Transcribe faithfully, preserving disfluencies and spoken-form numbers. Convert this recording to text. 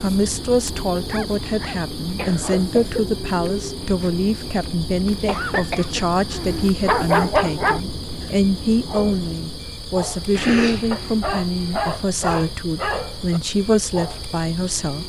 A mistress told her what had happened and sent her to the palace to relieve Captain Bennydeck of the charge that he had undertaken, and he only was the visionary companion of her solitude when she was left by herself.